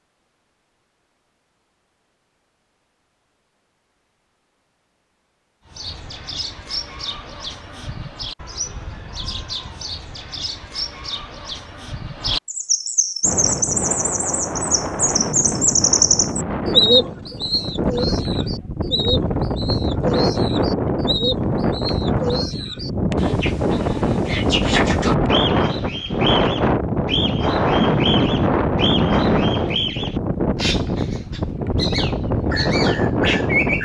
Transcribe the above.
(no speech)